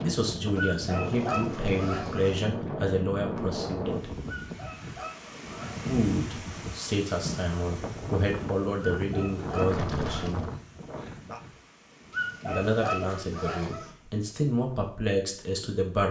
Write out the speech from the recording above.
This was Julius, and he grew in pleasure as a lawyer proceeded. Who would sit as Simon, who had followed the reading was intention? With another glance at the room, and still more perplexed as to the barren